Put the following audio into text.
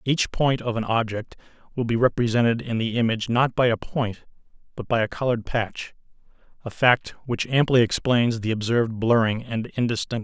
Each point of an object will be represented in the image not by a point, but by a colored patch, a fact which amply explains the observed blurring and indistinct